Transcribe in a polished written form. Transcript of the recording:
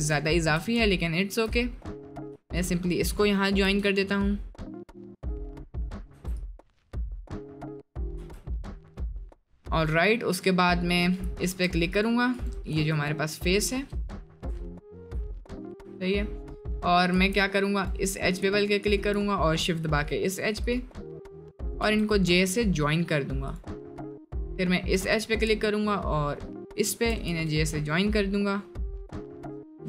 ज़्यादा इजाफी है लेकिन इट्स ओके। मैं सिंपली इसको यहाँ ज्वाइन कर देता हूँ। और राइट, उसके बाद मैं इस पर क्लिक करूँगा, ये जो हमारे पास फेस है, सही है। और मैं क्या करूँगा, इस एज पे बल के क्लिक करूँगा और शिफ्ट दबा के इस एज पे, और इनको जे से ज्वाइन कर दूँगा। फिर मैं इस एज पे क्लिक करूँगा और इस पे इन्हें जे से ज्वाइन कर दूँगा।